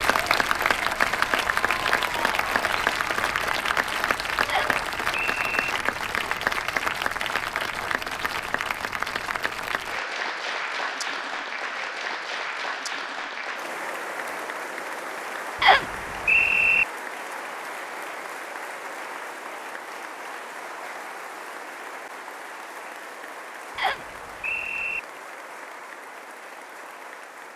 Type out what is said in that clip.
(no speech)